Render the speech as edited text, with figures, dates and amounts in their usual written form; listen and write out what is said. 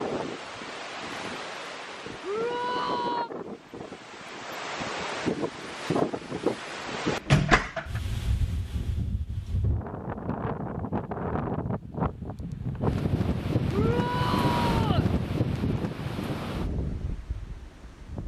(no speech)